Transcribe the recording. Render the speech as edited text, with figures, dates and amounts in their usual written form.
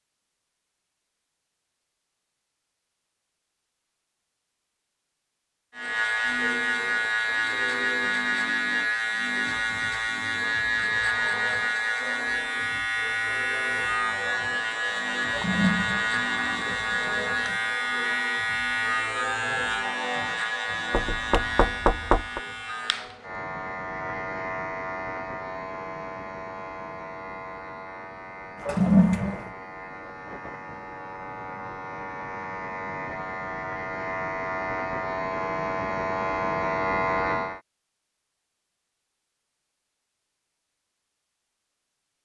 (no speech)